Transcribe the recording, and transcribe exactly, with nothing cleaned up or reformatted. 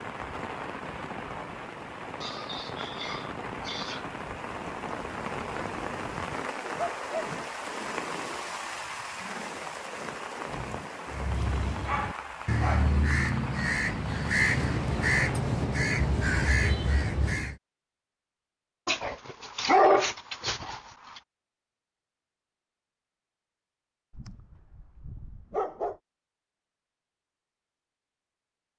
(no speech)